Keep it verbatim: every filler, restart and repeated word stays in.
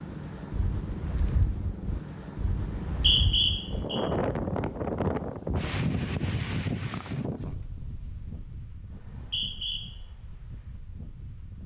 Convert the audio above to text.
(no speech)